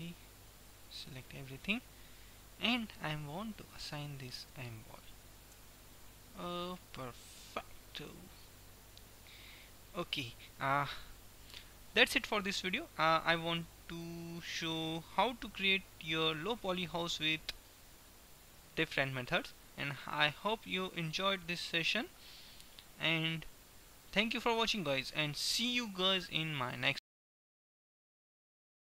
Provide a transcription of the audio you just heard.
select everything, and I want to assign this embody. Perfect. Okay, that's it for this video. I want to show how to create your low poly house with different methods, and I hope you enjoyed this session, and thank you for watching guys, and see you guys in my next